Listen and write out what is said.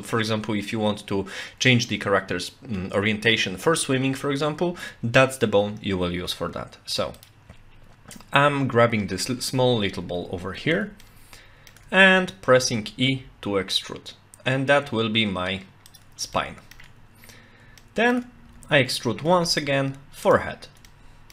For example, if you want to change the character's orientation for swimming, for example, that's the bone you will use for that. So I'm grabbing this small little ball over here and pressing E to extrude, and that will be my spine. Then I extrude once again forehead.